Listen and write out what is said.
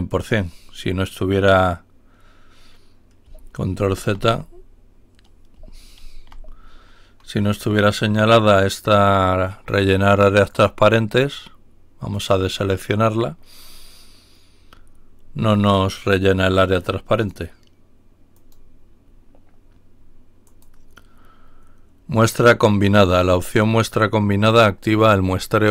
100%. Si no estuviera control Z, si no estuviera señalada esta rellenar áreas transparentes, vamos a deseleccionarla, no nos rellena el área transparente. Muestra combinada. La opción muestra combinada activa el muestreo